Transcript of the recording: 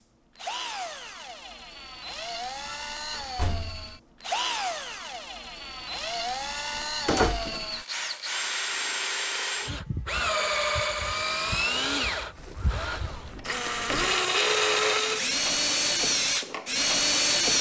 (no speech)